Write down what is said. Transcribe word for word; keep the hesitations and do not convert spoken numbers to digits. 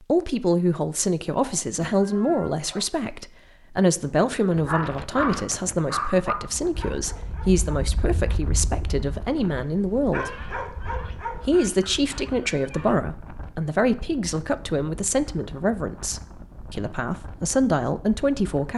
All people who hold sinecure offices are held in more or less respect, and as the Belfryman of Vondervotteimittis has the most perfect of sinecures, he is the most perfectly respected of any man in the world. He is the chief dignitary of the borough, and the very pigs look up to him with a sentiment of reverence. Killerpath, a sundial, and twenty-four